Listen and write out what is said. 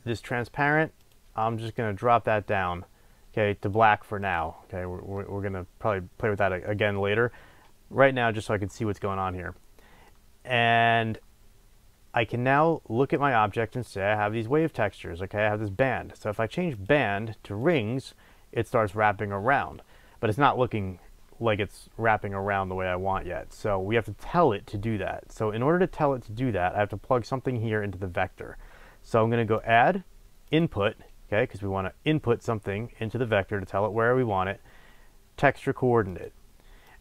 is transparent, I'm just going to drop that down, okay, to black for now. Okay, we're going to probably play with that again later. Right now, just so I can see what's going on here. And I can now look at my object and say I have these wave textures, okay, I have this band. So if I change band to rings, it starts wrapping around. But it's not looking like it's wrapping around the way I want yet. So we have to tell it to do that. So in order to tell it to do that, I have to plug something here into the vector. So I'm going to go add input, okay, because we want to input something into the vector to tell it where we want it, texture coordinate.